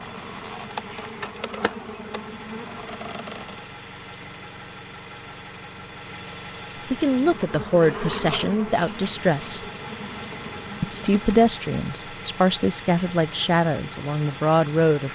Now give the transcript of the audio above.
We can look at the horrid procession without distress. Its few pedestrians, sparsely scattered like shadows along the broad road of